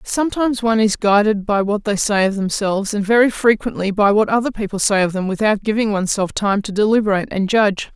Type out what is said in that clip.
Sometimes one is guided by what they say of themselves, and very frequently by what other people say of them, without giving oneself time to deliberate and judge.